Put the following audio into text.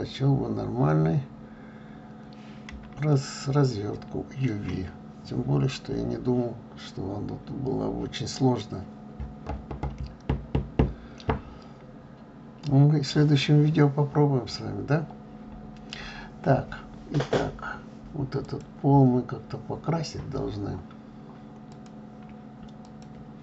Щелба нормальный. Развертку UV. Тем более, что я не думал, что она тут была очень сложная. Ну, и в следующем видео попробуем с вами, да? Так, итак, вот этот пол мы как-то покрасить должны.